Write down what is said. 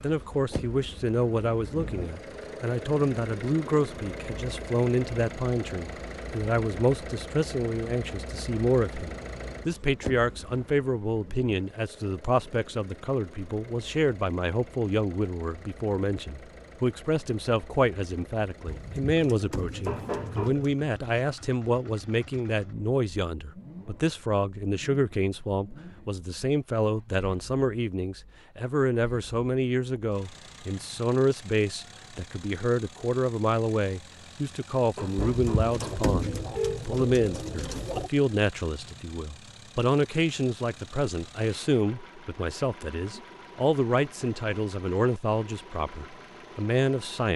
Then of course he wished to know what I was looking at, and I told him that a blue grosbeak had just flown into that pine tree, and that I was most distressingly anxious to see more of him. This patriarch's unfavorable opinion as to the prospects of the colored people was shared by my hopeful young widower before mentioned, who expressed himself quite as emphatically. A man was approaching, and when we met I asked him what was making that noise yonder. But this frog in the sugar-cane swamp was the same fellow that on summer evenings, ever and ever so many years ago, in sonorous bass that could be heard 1/4 of a mile away, used to call from Reuben Loud's pond. Pull him in, a field naturalist, if you will. But on occasions like the present, I assume, with myself that is, all the rights and titles of an ornithologist proper, a man of science.